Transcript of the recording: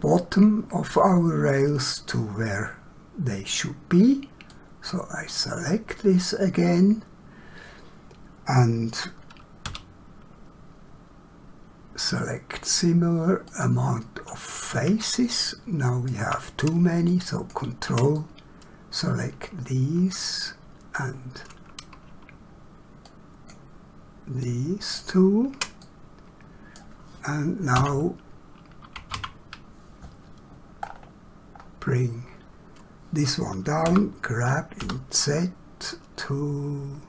bottom of our rails to where they should be. So I select this again and select similar amount of faces. Now we have too many, so Control, select these and these two, and now bring this one down, grab and set to